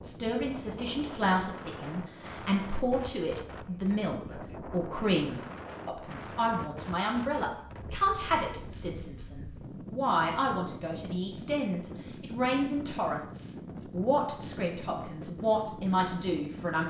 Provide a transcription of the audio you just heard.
Stir in sufficient flour to thicken and pour to it the milk or cream. Hopkins, I want my umbrella. Can't have it, said Simpson. Why, I want to go to the East End. It rains in torrents. What, screamed Hopkins, what am I to do for an umbrella?